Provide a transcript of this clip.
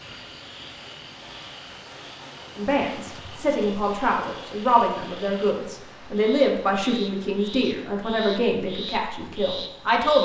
Bands, setting upon travellers and robbing them of their goods, and they lived by shooting the king's deer and whatever game they could catch and kill. I told